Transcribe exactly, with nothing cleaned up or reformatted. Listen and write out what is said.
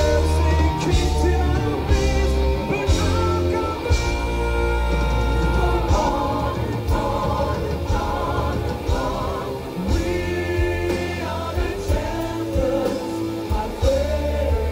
(no speech)